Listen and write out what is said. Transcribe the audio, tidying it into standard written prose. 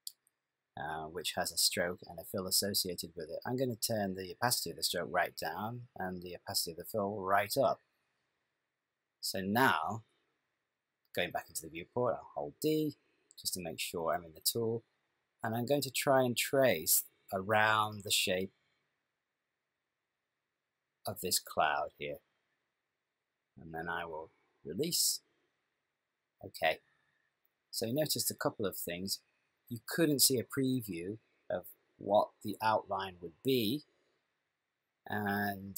which has a stroke and a fill associated with it. I'm going to turn the opacity of the stroke right down and the opacity of the fill right up. So now, going back into the viewport, I'll hold D just to make sure I'm in the tool, and I'm going to try and trace around the shape of this cloud here, and then I will release. Okay, so you noticed a couple of things. You couldn't see a preview of what the outline would be, and